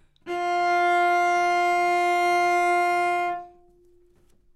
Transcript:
(no speech)